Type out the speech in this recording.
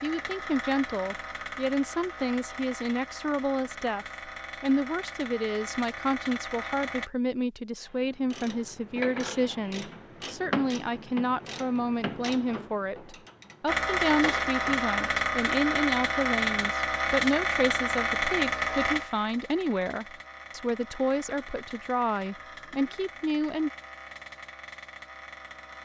You would think him gentle, yet in some things he is inexorable as death. And the worst of it is, my conscience will hardly permit me to dissuade him from his severe decision. Certainly I cannot for a moment blame him for it. Up and down the street he went, and in and out the lanes, but no traces of the pig could he find anywhere. It's where the toys are put to dry and keep new and